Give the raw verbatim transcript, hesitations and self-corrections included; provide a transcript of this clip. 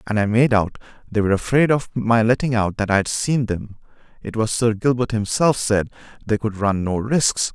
and I made out they were afraid of my letting out that I had seen them. It was Sir Gilbert himself said they could run no risks.